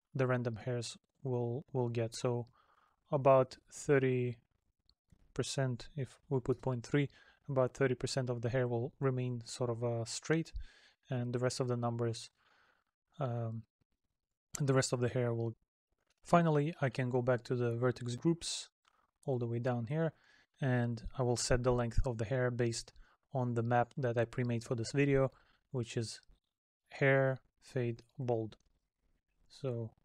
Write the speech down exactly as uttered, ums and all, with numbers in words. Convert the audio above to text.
the random hairs will will get. So about thirty percent, if we put zero point three, about thirty percent of the hair will remain sort of uh, straight, and the rest of the numbers, um, the rest of the hair will. Finally, I can go back to the vertex groups all the way down here, and I will set the length of the hair based on the map that I pre-made for this video, which is hair fade bold. So